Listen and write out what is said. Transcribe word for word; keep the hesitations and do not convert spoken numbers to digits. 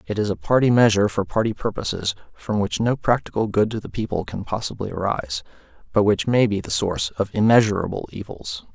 It is a party measure for party purposes, from which no practical good to the people can possibly arise, but which may be the source of immeasurable evils.